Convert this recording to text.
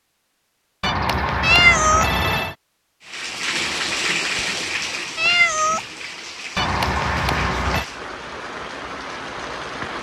(no speech)